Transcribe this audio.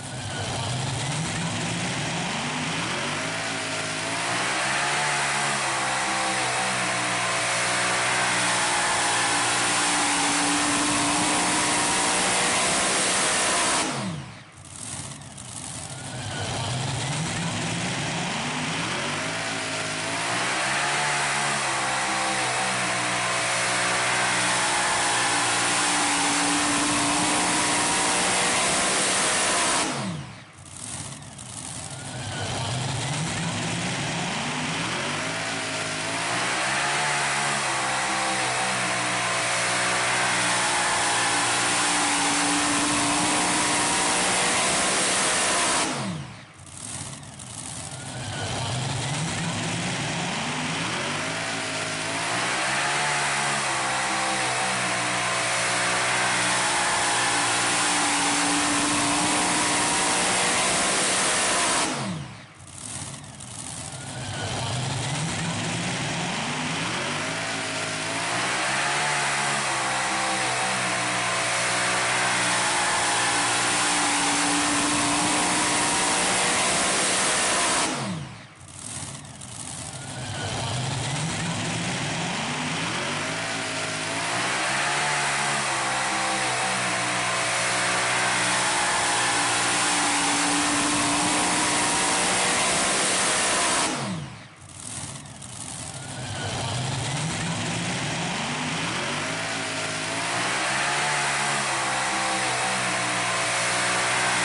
(no speech)